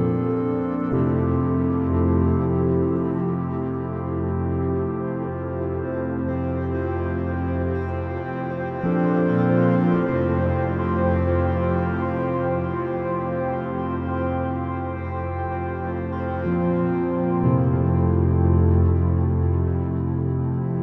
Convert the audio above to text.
(no speech)